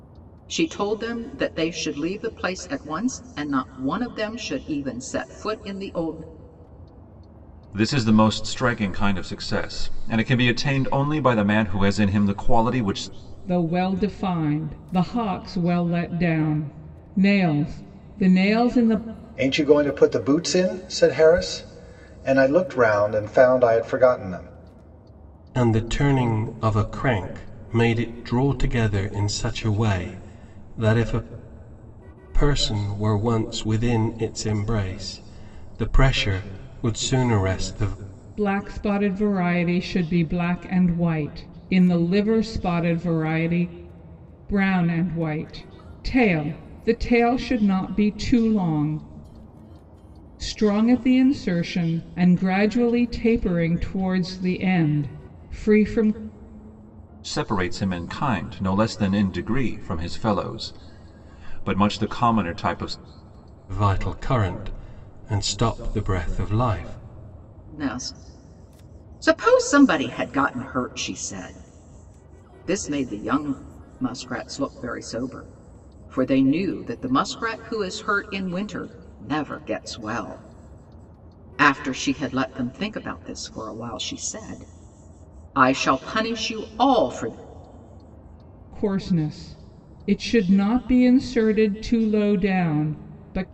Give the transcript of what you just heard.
She told them that they should leave the place at once, and not one of them should even set foot in the old. This is the most striking kind of success, and it can be attained only by the man who has in him the quality which... The well-defined, the hocks well let down, nails, the nails in the... Ain't you going to put the boots in? Said Harris, and I looked round and found I had forgotten them. And the turning of a crank made it draw together in such a way that if a person were once within its embrace, the pressure would soon arrest the... Black-spotted variety should be black and white. In the liver-spotted variety, brown and white. Tail. The tail should not be too long. Strong at the insertion and gradually tapering towards the end, free from... Separates him in kind, no less than in degree, from his fellows, but much the commoner type of vital current, and stop the breath of life. Now, suppose somebody had gotten hurt, she said. This made the young muskrats look very sober, for they knew that the muskrat who is hurt in winter never gets well. After she had let them think about this for a while, she said, I shall punish you all for coarseness. It should not be inserted too low down, but